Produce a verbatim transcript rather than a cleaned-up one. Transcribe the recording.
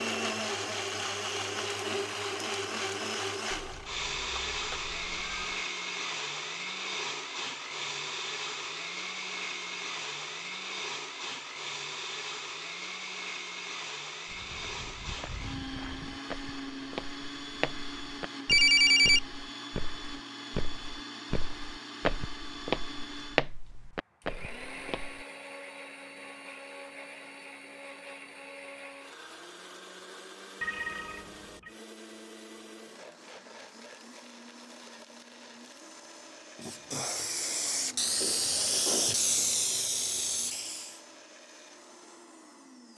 (no speech)